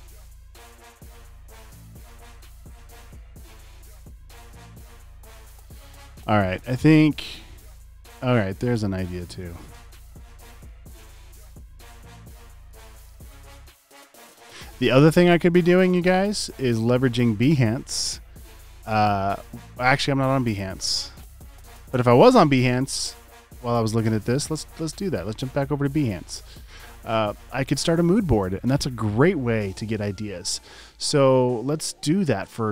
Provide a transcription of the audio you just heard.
All right, I think, all right, there's an idea too. The other thing I could be doing, you guys, is leveraging Behance. Actually, I'm not on Behance. But if I was on Behance while I was looking at this, let's do that. Let's jump back over to Behance. I could start a mood board, and that's a great way to get ideas. So let's do that for